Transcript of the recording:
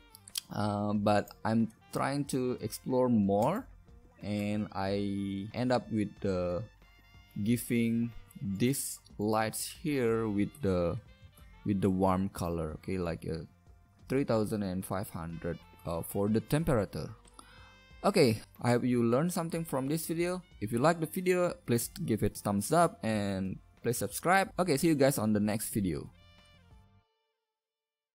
but I'm trying to explore more, and I end up with giving these lights here with the warm color, okay, like 3500 for the temperature. Okay, I hope you learned something from this video. If you like the video, please give it thumbs up and please subscribe. Okay, see you guys on the next video.